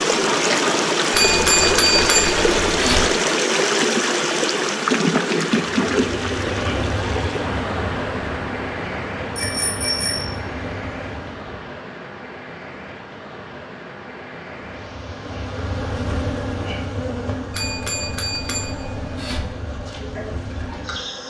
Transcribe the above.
(no speech)